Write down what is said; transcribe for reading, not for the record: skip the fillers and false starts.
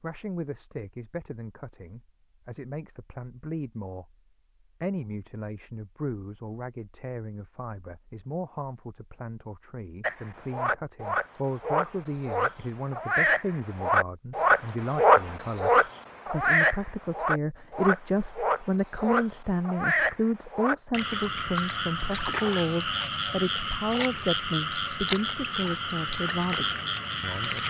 Brushing with a stick is better than cutting, as it makes the plant bleed more. Any mutilation of bruise or ragged tearing of fibre is more harmful to plant or tree than clean cutting. For a quarter of the year it is one of the best things in the garden and delightful in colour. But in the practical sphere it is just when the common standing excludes all sensible springs from practical laws that its power of judgment begins to show itself to advantage.